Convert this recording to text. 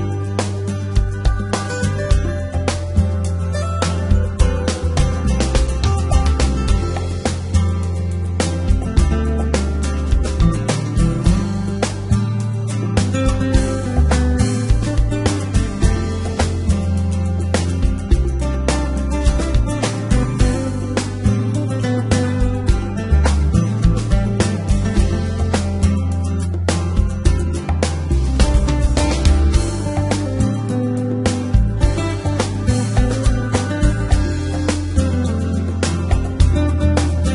(no speech)